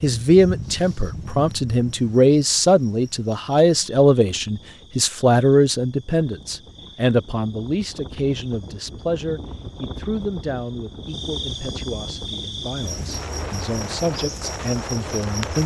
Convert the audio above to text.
His vehement temper prompted him to raise suddenly to the highest elevation his flatterers and dependents, and upon the least occasion of displeasure he threw them down with equal impetuosity and violence, from his own subjects and from foreign princes.